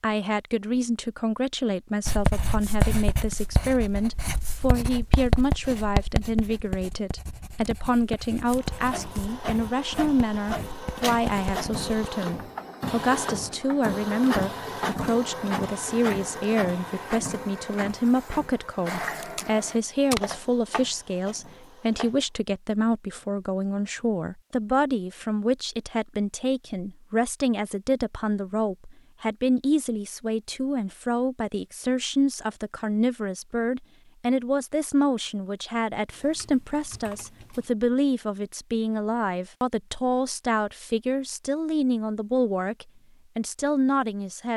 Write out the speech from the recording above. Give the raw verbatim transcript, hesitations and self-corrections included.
I had good reason to congratulate myself upon having made this experiment, for he appeared much revived and invigorated, and upon getting out asked me, in a rational manner, why I had so served him. Augustus, too, I remember, approached me with a serious air and requested me to lend him a pocket comb, as his hair was full of fish scales, and he wished to get them out before going on shore. The body from which it had been taken, resting as it did upon the rope, had been easily swayed to and fro by the exertions of the carnivorous bird, and it was this motion which had at first impressed us with the belief of its being alive. While the tall, stout figure, still leaning on the bulwark, and still nodding his head